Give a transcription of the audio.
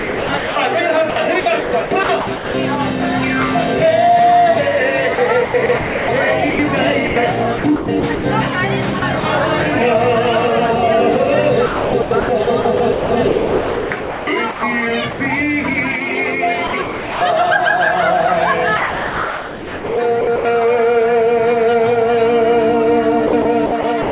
(no speech)